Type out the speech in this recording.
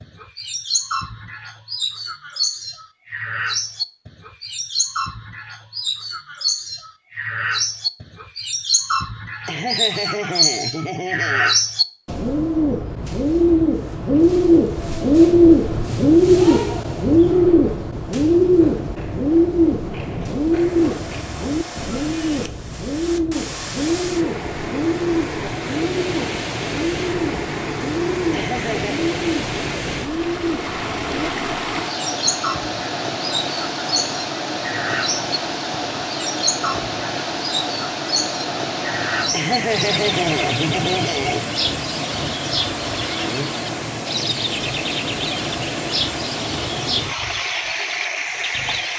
(no speech)